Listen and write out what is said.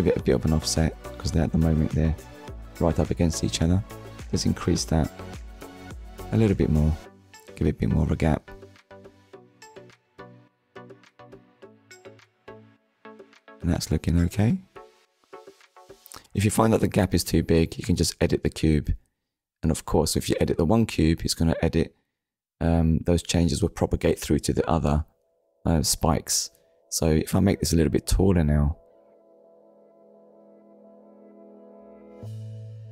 get a bit of an offset because at the moment they're right up against each other. Let's increase that a little bit more, give it a bit more of a gap. And that's looking okay. If you find that the gap is too big, you can just edit the cube. And of course, if you edit the one cube, it's going to edit, those changes will propagate through to the other spikes. So if I make this a little bit taller now,